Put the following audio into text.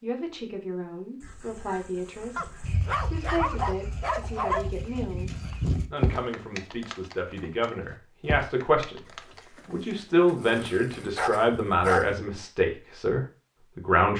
"You have a cheek of your own," replied Beatrice. "Whose place is it to see that we get meals?" None coming from the speechless deputy governor, he asked a question. "Would you still venture to describe the matter as a mistake, sir? The ground